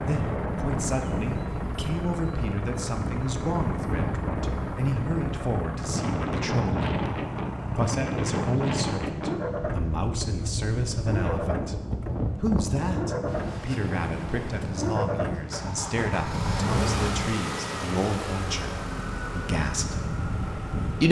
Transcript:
Then, quite suddenly, it came over Peter that something was wrong with Redcoat, and he hurried forward to see what the trouble was. Cosette was her only servant, a mouse in the service of an elephant. "Who's that?" Peter Rabbit pricked up his long ears and stared up at the tops of the trees of the old orchard. He gasped.